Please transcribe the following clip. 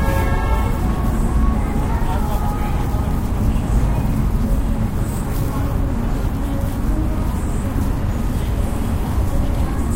(no speech)